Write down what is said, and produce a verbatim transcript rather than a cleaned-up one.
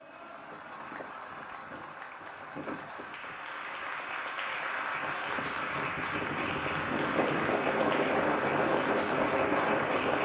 (no speech)